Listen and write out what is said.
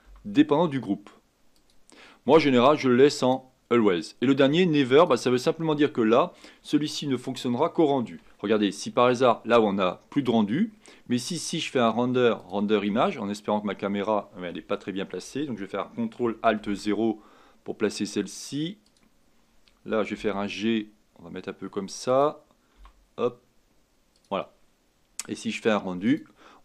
dépendant du groupe. Moi, en général, je le laisse en always. Et le dernier, never, ça veut simplement dire que là, celui-ci ne fonctionnera qu'au rendu. Regardez, si par hasard, là où on n'a plus de rendu, mais si je fais un render image, en espérant que ma caméra n'est pas très bien placée, donc je vais faire CTRL-ALT-0 pour placer celle-ci. Là, je vais faire un G, on va mettre un peu comme ça. Hop, voilà. Et si je fais un rendu,